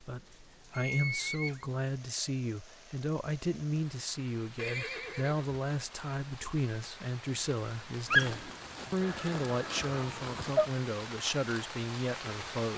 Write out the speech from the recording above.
But I am so glad to see you, and though I didn't mean to see you again, now the last tie between us and Drusilla is dead. Spring candlelight shone from a front window, the shutters being yet unclosed.